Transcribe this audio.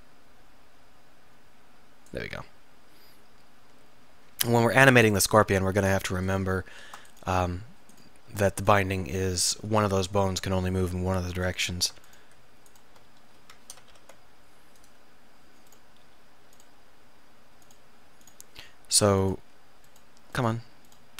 There we go. When we're animating the scorpion, we're going to have to remember that the binding is one of those bones can only move in one of the directions. So, come on.